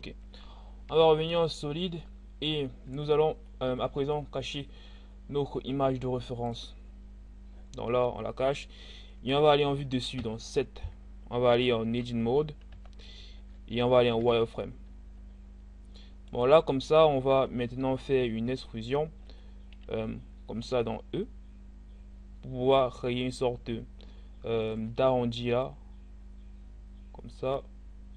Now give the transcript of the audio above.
Ok. On va revenir en solide et nous allons à présent cacher notre image de référence. Donc là on la cache et on va aller en vue dessus. Donc 7, on va aller en Edit Mode et on va aller en Wireframe. Bon là comme ça on va maintenant faire une extrusion comme ça dans E pour pouvoir créer une sorte d'arrondi là comme ça.